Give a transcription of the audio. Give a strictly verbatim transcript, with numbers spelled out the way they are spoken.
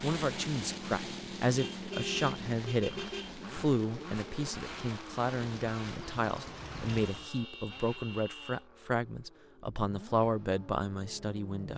One of our tunes cracked, as if a shot had hit it, flew, and a piece of it came clattering down the tiles and made a heap of broken red fra fragments upon the flower bed by my study window.